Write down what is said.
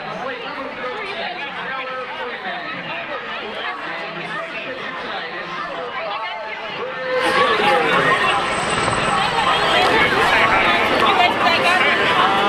(no speech)